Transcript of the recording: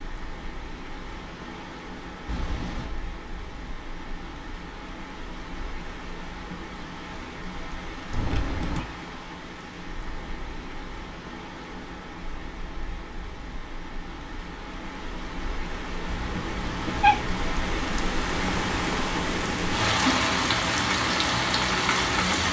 (no speech)